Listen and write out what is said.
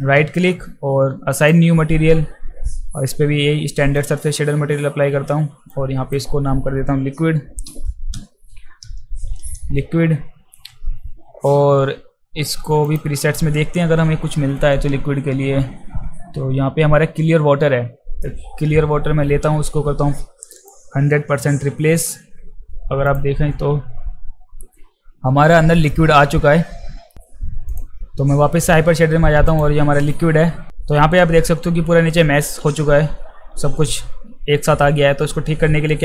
Right click और assign new material, और इस पर भी यही standard surface shader material apply करता हूँ और यहाँ पे इसको नाम कर देता हूँ लिक्विड। और इसको भी प्रीसेट्स में देखते हैं अगर हमें कुछ मिलता है तो लिक्विड के लिए। तो यहाँ पे हमारा क्लियर वाटर है, तो क्लियर वाटर मैं लेता हूँ, उसको करता हूँ 100% रिप्लेस। अगर आप देखें तो हमारा अंदर लिक्विड आ चुका है। तो मैं वापस से हाइपर शेडर में आ जाता हूँ और ये हमारा लिक्विड है। तो यहाँ पे आप देख सकते हो कि पूरा नीचे मैश हो चुका है, सब कुछ एक साथ आ गया है। तो इसको ठीक करने के लिए